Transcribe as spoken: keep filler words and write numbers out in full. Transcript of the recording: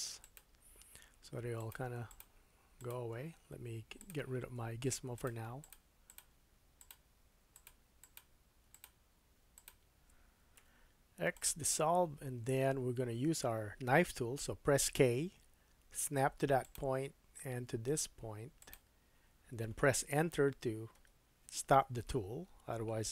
So they all kind of go away. Let me get rid of my gizmo for now. X dissolve, and then we're going to use our knife tool. So press K, snap to that point and to this point, and then press enter to stop the tool, otherwise